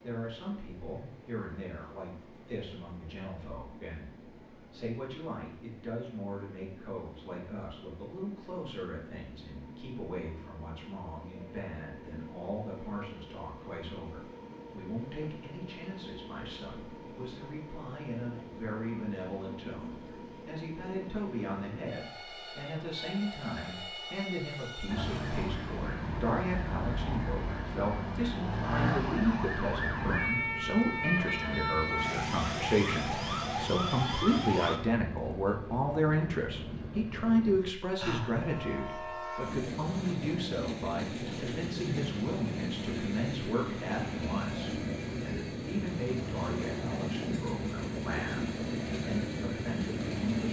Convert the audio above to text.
There are some people, here and there, like this among the gentlefolk, and say what you like, it does more to make coves like us look a little closer at things and keep away from what's wrong and bad than all the parsons talk twice over. "We won't take any chances, my son," was the reply in a very benevolent tone, as he patted Toby on the head, and at the same time handed him a piece of pasteboard. Darya, Alex, and Gopher felt disinclined to leave the pleasant room, so interesting to her was their conversation. So completely identical were all their interests. He tried to express his gratitude, but could only do so by evincing his willingness to commence work at once. And it even made Darya, Alex, and Gopher laugh, and eventually he was